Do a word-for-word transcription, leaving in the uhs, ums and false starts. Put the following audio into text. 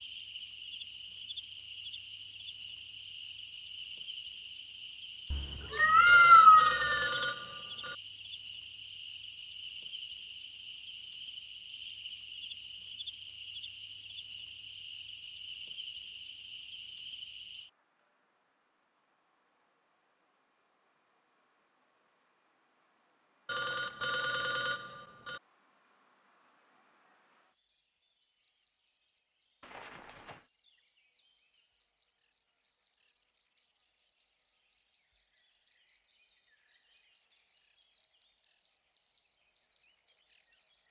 (no speech)